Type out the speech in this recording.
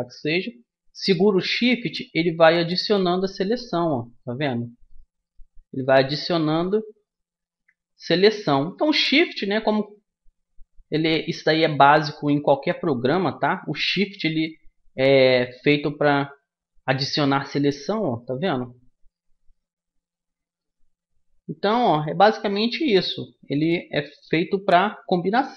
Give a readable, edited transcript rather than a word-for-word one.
que seja. Segura o Shift, ele vai adicionando a seleção, ó, tá vendo? Ele vai adicionando seleção. Então o Shift, né, como isso daí é básico em qualquer programa, tá? O Shift ele é feito para adicionar seleção, ó, tá vendo? Então, ó, é basicamente isso. Ele é feito para combinação.